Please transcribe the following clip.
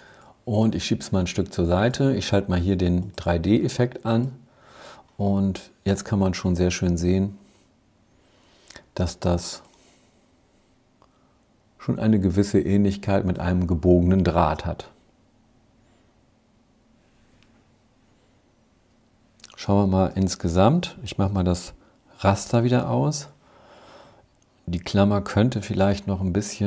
Und ich schiebe es mal ein Stück zur Seite. Ich schalte mal hier den 3D-Effekt an. Und jetzt kann man schon sehr schön sehen, dass das schon eine gewisse Ähnlichkeit mit einem gebogenen Draht hat. Schauen wir mal insgesamt. Ich mache mal das Raster wieder aus. Die Klammer könnte vielleicht noch ein bisschen